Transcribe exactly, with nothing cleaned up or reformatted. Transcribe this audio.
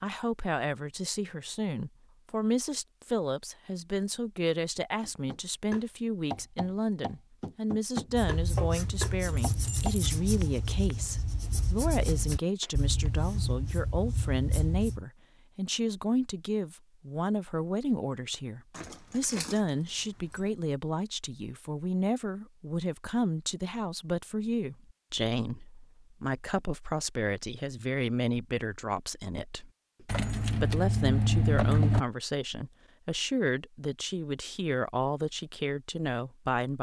I hope, however, to see her soon, for Missus Phillips has been so good as to ask me to spend a few weeks in London, and Missus Dunn is going to spare me. It is really a case. Laura is engaged to Mister Dalzell, your old friend and neighbor, and she is going to give one of her wedding orders here. Missus Dunn should be greatly obliged to you, for we never would have come to the house but for you. Jane, my cup of prosperity has very many bitter drops in it. But left them to their own conversation, assured that she would hear all that she cared to know by and by.